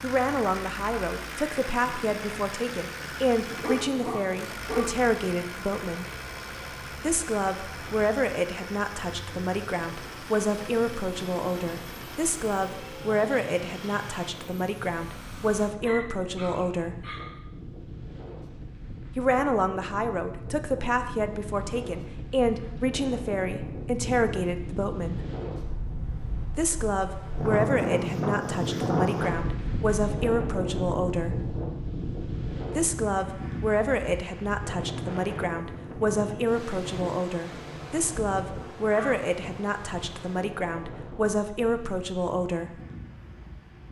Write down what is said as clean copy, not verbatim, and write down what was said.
He ran along the high road, took the path he had before taken, and, reaching the ferry, interrogated the boatman. This glove, wherever it had not touched the muddy ground, was of irreproachable odor. This glove, wherever it had not touched the muddy ground, was of irreproachable odor. He ran along the high road, took the path he had before taken, and, reaching the ferry, interrogated the boatman. This glove, wherever it had not touched the muddy ground, was of irreproachable odor. This glove, wherever it had not touched the muddy ground, was of irreproachable odor. This glove, wherever it had not touched the muddy ground, was of irreproachable odor.